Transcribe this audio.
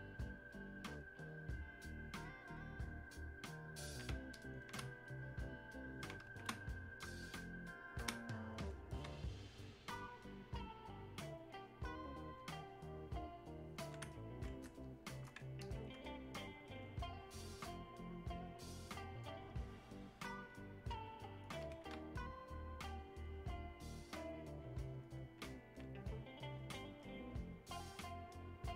(no speech)